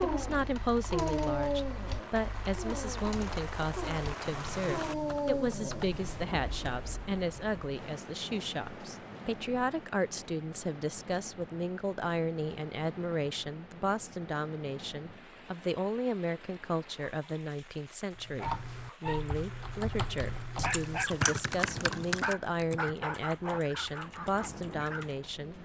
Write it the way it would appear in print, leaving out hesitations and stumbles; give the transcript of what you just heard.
It was not imposingly large, but, as Mrs. Wilmington caused Annie to observe, it was as big as the hat shops and as ugly as the shoe shops. Patriotic art students have discussed with mingled irony and admiration the Boston domination of the only American culture of the 19th century, namely, literature. Students have discussed with mingled irony and admiration the Boston domination